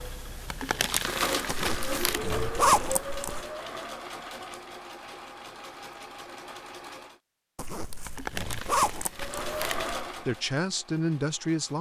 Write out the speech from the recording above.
Their chaste and industrious life.